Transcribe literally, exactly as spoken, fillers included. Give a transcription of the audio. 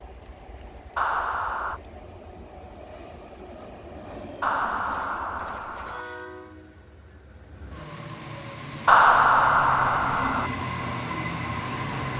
(no speech)